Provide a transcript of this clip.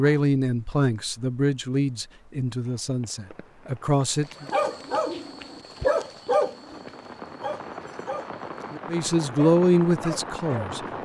railing and planks, the bridge leads into the sunset. Across it, faces glowing with its colors.